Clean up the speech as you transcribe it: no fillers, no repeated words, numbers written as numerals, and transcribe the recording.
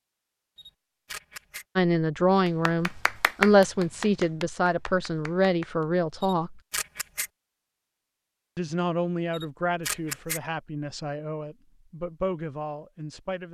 in the drawing room, unless when seated beside a person ready for real talk. It is not only out of gratitude for the happiness I owe it, but Bougival, in spite of